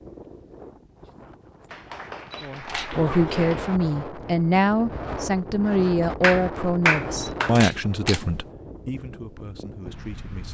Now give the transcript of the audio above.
or who cared for me. And now, Sancta Maria, ora pro nobis. My actions are different, even to a person who has treated me